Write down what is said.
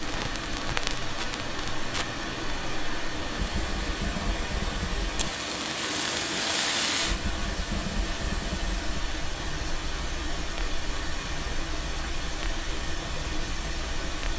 (no speech)